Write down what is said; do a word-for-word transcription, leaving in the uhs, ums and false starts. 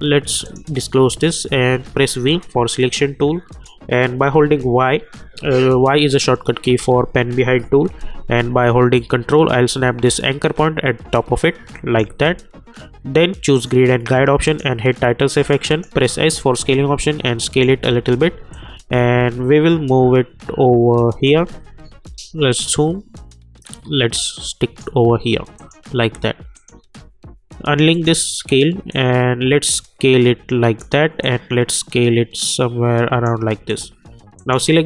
let's disclose this and press V for selection tool, and by holding Y, uh, Y is a shortcut key for pen behind tool, and by holding control I'll snap this anchor point at top of it like that. Then choose grid and guide option and hit title safe action, press S for scaling option and scale it a little bit, and we will move it over here. Let's zoom, let's stick over here like that. Unlink this scale and let's scale it like that, and let's scale it somewhere around like this. Now select